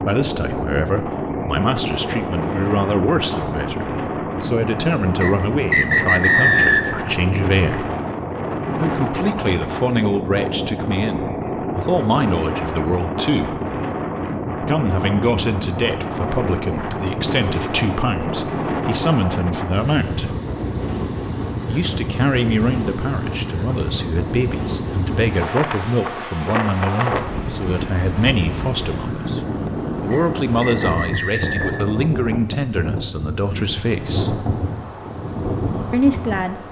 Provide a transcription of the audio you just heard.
By this time, however, my master's treatment grew rather worse than better, so I determined to run away and try the country for a change of air. How completely the fawning old wretch took me in, with all my knowledge of the world too. Gunn having got into debt with a publican to the extent of £2, he summoned him for the amount. He used to carry me round the parish to mothers who had babies, and beg a drop of milk from one and another, so that I had many foster mothers. The worldly mother's eyes rested with a lingering tenderness on the daughter's face. Ernest Glad,